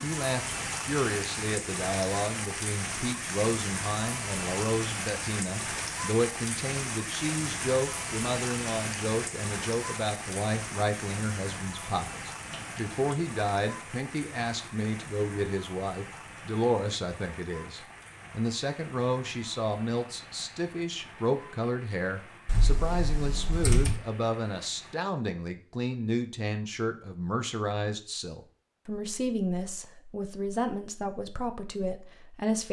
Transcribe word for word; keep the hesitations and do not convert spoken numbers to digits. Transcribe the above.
He laughed furiously at the dialogue between Pete Rosenheim and La Rose Bettina, though it contained the cheese joke, the mother-in-law joke, and the joke about the wife rifling her husband's pockets. Before he died, Pinky asked me to go get his wife, Dolores, I think it is. In the second row, she saw Milt's stiffish, rope-colored hair, surprisingly smooth above an astoundingly clean new tan shirt of mercerized silk. From receiving this, with the resentment that was proper to it, and his